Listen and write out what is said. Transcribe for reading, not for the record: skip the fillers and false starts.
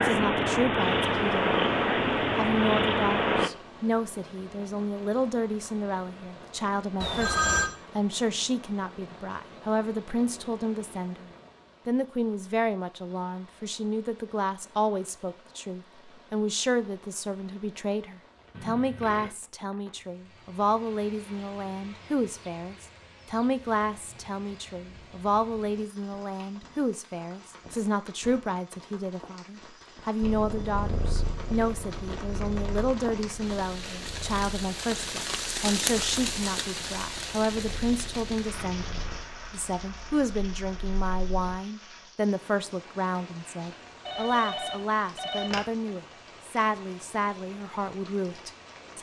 This is not the true bride, said he to her. Have you no other daughters? No, said he, there is only a little dirty Cinderella here, the child of my firstborn. I am sure she cannot be the bride. However, the prince told him to send her. Then the queen was very much alarmed, for she knew that the glass always spoke the truth, and was sure that the servant had betrayed her. Tell me, glass, tell me true, of all the ladies in the land, who is fairest? Tell me, glass, tell me true, of all the ladies in the land, who is fairest? This is not the true bride, said he to the father. Have you no other daughters? No, said he, there is only a little dirty Cinderella here, the child of my firstborn. I am sure she cannot be the bride. However, the prince told him to send her. The seventh, who has been drinking my wine? Then the first looked round and said, Alas, alas, if my mother knew it, sadly, sadly, her heart would rue it.